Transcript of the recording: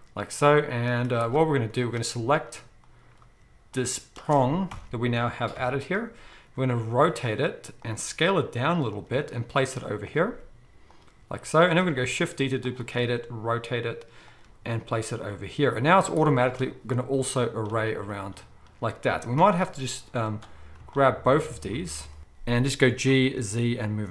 like so. And what we're going to do, we're going to select this prong that we now have added here. We're going to rotate it and scale it down a little bit and place it over here, like so. And then we're going to go Shift D to duplicate it, rotate it, and place it over here. And now it's automatically going to also array around like that. We might have to just grab both of these and just go G, Z, and move